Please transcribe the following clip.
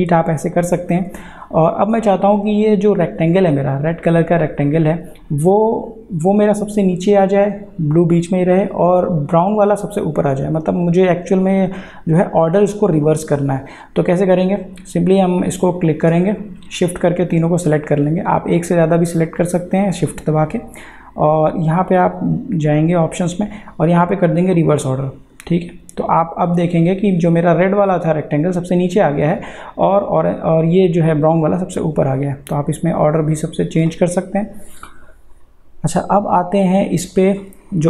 आप ऐसे कर सकते हैं। और अब मैं चाहता हूँ कि ये जो रेक्टेंगल है मेरा, रेड कलर का रेक्टेंगल है, वो मेरा सबसे नीचे आ जाए, ब्लू बीच में ही रहे और ब्राउन वाला सबसे ऊपर आ जाए। मतलब मुझे एक्चुअल में जो है ऑर्डर इसको रिवर्स करना है। तो कैसे करेंगे, सिंपली हम इसको क्लिक करेंगे, शिफ्ट करके तीनों को सिलेक्ट कर लेंगे। आप एक से ज़्यादा भी सिलेक्ट कर सकते हैं शिफ्ट दबा के, और यहाँ पे आप जाएंगे ऑप्शंस में और यहाँ पे कर देंगे रिवर्स ऑर्डर। ठीक है, तो आप अब देखेंगे कि जो मेरा रेड वाला था रेक्टेंगल सबसे नीचे आ गया है और ये जो है ब्राउन वाला सबसे ऊपर आ गया है। तो आप इसमें ऑर्डर भी सबसे चेंज कर सकते हैं। अच्छा, अब आते हैं इस पे जो